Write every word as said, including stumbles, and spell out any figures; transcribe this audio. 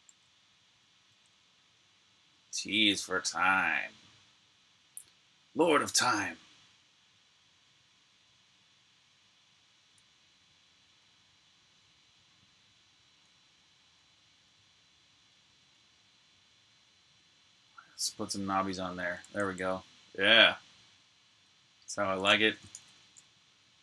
T's for time. Lord of Time. Let's put some knobbies on there. There we go. Yeah. That's how I like it.